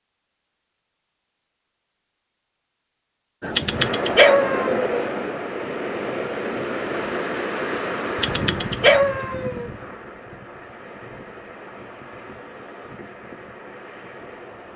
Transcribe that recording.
(no speech)